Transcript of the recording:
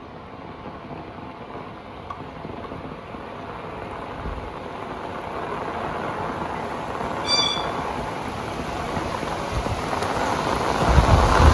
(no speech)